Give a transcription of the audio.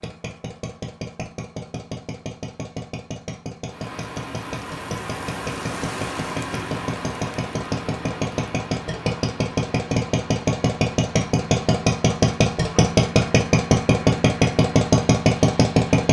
(no speech)